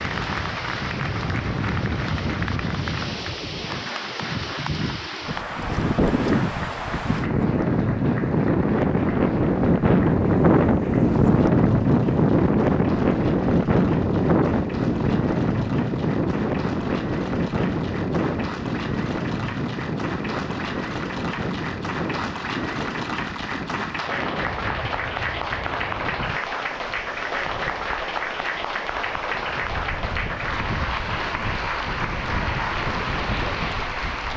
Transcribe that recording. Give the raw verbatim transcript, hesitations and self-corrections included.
(no speech)